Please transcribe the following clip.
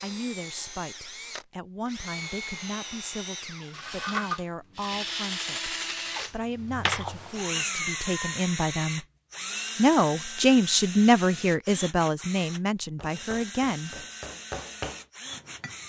I knew their spite. At one time they could not be civil to me, but now they are all friendship. But I am not such a fool as to be taken in by them." No, James should never hear Isabella's name mentioned by her again.